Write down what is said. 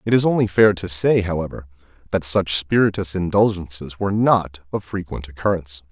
It is only fair to say, however, that such spirituous indulgences were not of frequent occurrence.